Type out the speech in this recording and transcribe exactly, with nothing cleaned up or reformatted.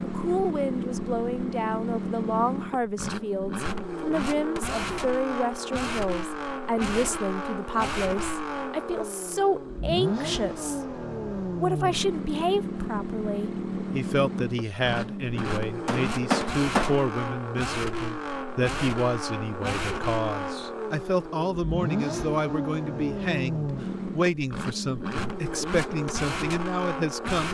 A cool wind was blowing down over the long harvest fields from the rims of furry western hills and whistling through the poplars. I feel so anxious. What if I shouldn't behave properly? He felt that he had, anyway, made these two poor women miserable, that he was, anyway, the cause. I felt all the morning as though I were going to be hanged, waiting for something, expecting something, and now it has come.